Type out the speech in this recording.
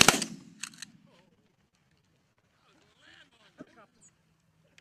(no speech)